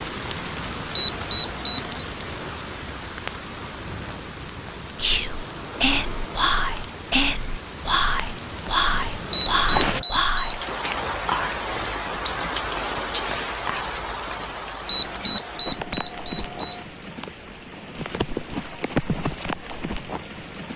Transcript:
(no speech)